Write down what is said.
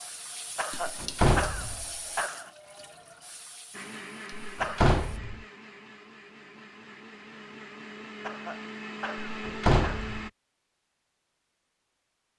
(no speech)